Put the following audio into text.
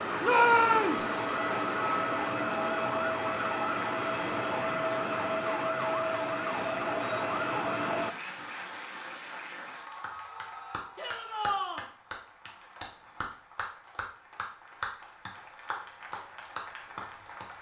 (no speech)